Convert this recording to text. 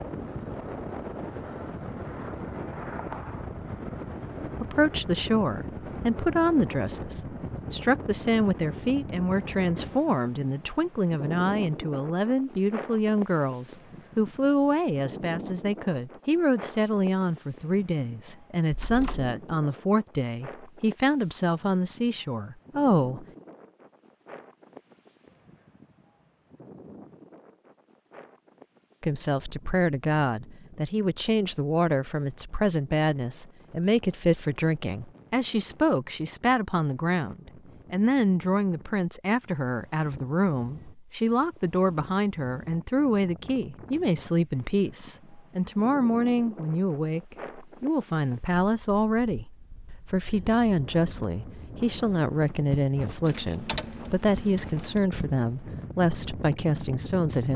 Approach the shore and put on the dresses, struck the sand with their feet, and were transformed in the twinkling of an eye into 11 beautiful young girls, who flew away as fast as they could. He rode steadily on for 3 days, and at sunset on the 4th day he found himself on the seashore. Oh! Himself to prayer to God that he would change the water from its present badness and make it fit for drinking. As she spoke she spat upon the ground, and then drawing the prince after her out of the room, she locked the door behind her and threw away the key. You may sleep in peace, and tomorrow morning when you awake you will find the palace all ready. For if he die unjustly, he shall not reckon it any affliction, but that he is concerned for them, lest by casting stones at him